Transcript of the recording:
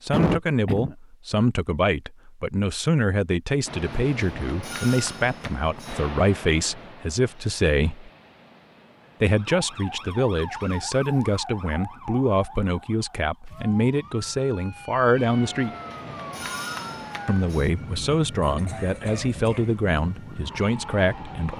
Some took a nibble, some took a bite, but no sooner had they tasted a page or two than they spat them out with a wry face, as if to say. They had just reached the village when a sudden gust of wind blew off Pinocchio's cap and made it go sailing far down the street. The wave was so strong that as he fell to the ground, his joints cracked and